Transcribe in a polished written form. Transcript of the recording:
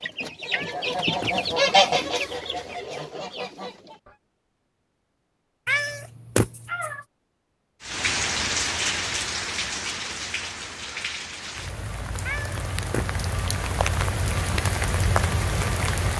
(no speech)